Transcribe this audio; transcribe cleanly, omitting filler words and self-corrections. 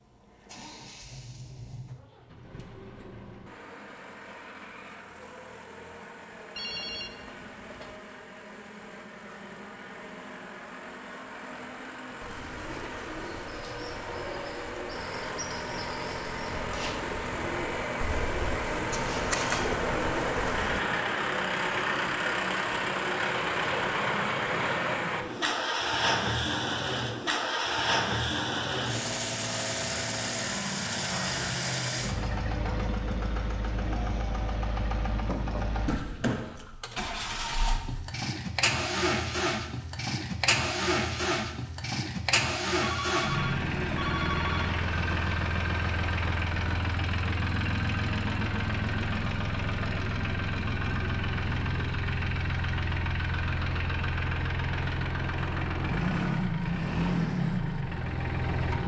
(no speech)